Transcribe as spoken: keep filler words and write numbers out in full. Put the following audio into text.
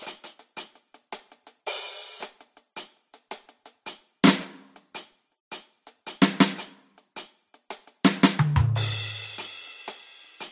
(no speech)